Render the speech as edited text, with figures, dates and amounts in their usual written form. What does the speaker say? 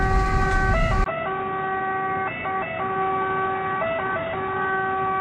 (no speech)